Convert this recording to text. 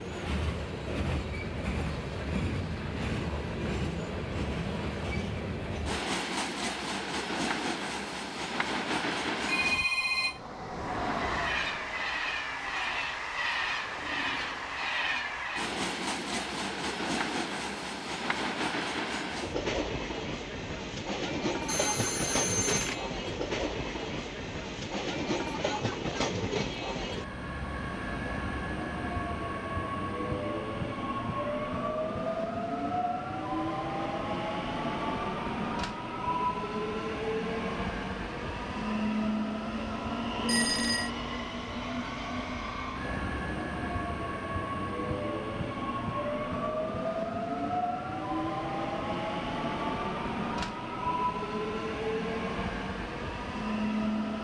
(no speech)